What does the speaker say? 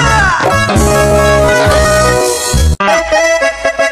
(no speech)